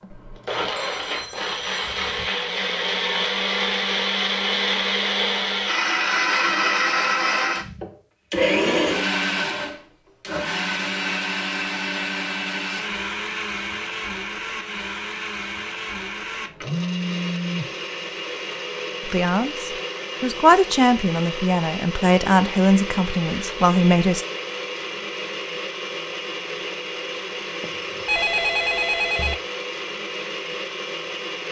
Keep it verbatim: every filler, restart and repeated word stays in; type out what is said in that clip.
Fiance. He was quite a champion on the piano and played Aunt Helen's accompaniments while he made her.